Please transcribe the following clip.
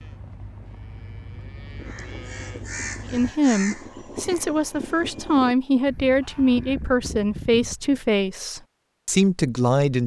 in him, since it was the first time he had dared to meet a person face to face, seemed to glide into